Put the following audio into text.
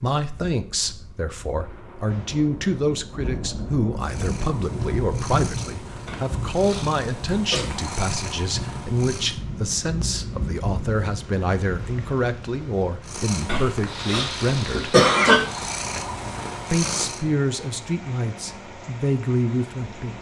My thanks, therefore, are due to those critics who, either publicly or privately, have called my attention to passages in which the sense of the author has been either incorrectly or imperfectly rendered. Faint spears of streetlights vaguely reflected.